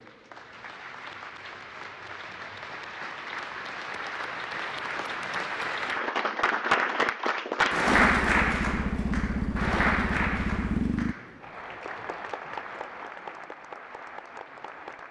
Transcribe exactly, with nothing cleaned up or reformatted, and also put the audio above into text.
(no speech)